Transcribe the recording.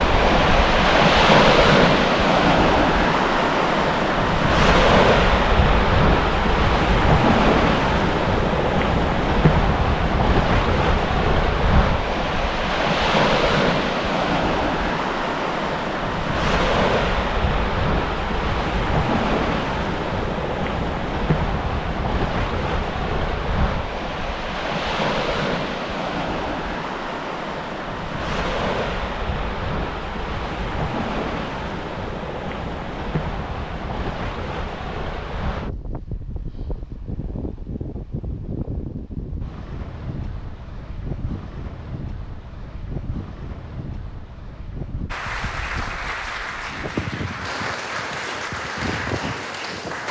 (no speech)